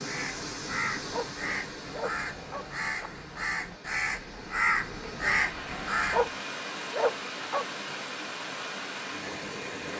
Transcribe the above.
(no speech)